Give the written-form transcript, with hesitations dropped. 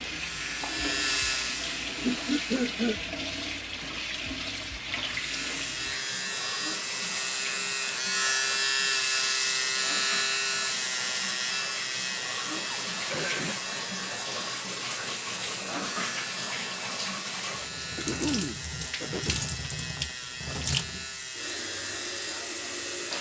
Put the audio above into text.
(no speech)